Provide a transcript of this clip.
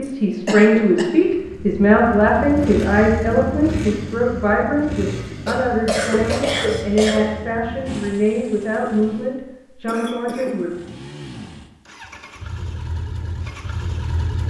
He sprang to his feet, his mouth laughing, his eyes eloquent, his throat vibrant with unuttered flame, and in that fashion remained without movement. John Thornton would